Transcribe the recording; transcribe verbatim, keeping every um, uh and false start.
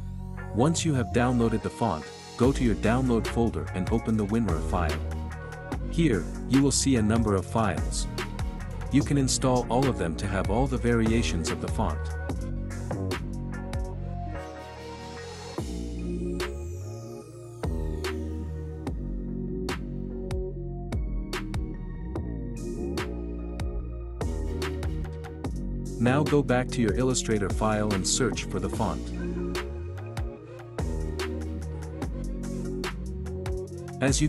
Once you have downloaded the font, go to your download folder and open the WinRAR file. Here, you will see a number of files. You can install all of them to have all the variations of the font. Now go back to your Illustrator file and search for the font. As you